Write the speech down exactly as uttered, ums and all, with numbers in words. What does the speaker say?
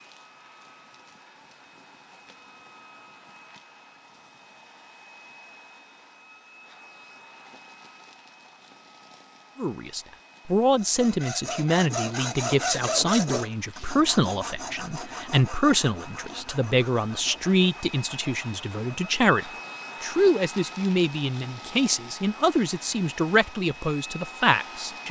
Re-established. Broad sentiments of humanity lead to gifts outside the range of personal affection and personal interest, to the beggar on the street, to institutions devoted to charity. True as this view may be in many cases, in others it seems directly opposed to the facts.